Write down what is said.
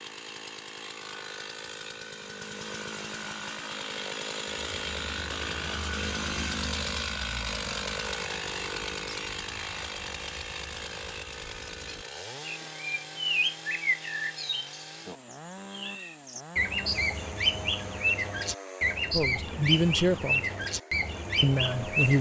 Di Vincenzo, man, when he